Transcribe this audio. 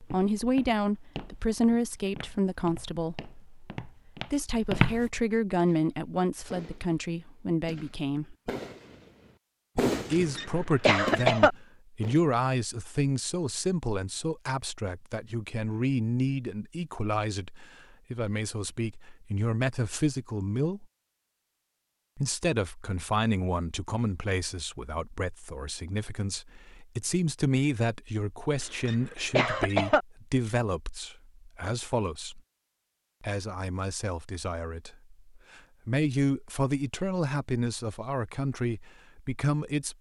On his way down, the prisoner escaped from the constable. This type of hair-trigger gunman at once fled the country when Begbie came. Is property, then, in your eyes, a thing so simple and so abstract that you can knead and equalize it, if I may so speak, in your metaphysical mill? Instead of confining one to commonplaces without breadth or significance, it seems to me that your question should be developed as follows, as I myself desire it. May you, for the eternal happiness of our country, become its